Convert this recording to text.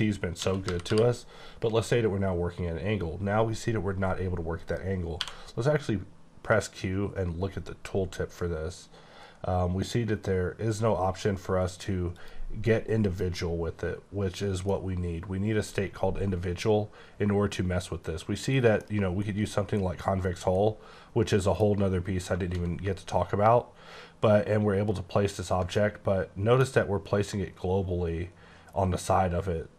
He's been so good to us. But let's say that we're now working at an angle. Now we see that we're not able to work at that angle. Let's actually press Q and look at the tooltip for this. We see that there is no option for us to get individual with it, which is what we need. We need a state called individual in order to mess with this. We see that, you know, we could use something like convex hull, which is a whole nother piece I didn't even get to talk about, and we're able to place this object, but notice that we're placing it globally on the side of it.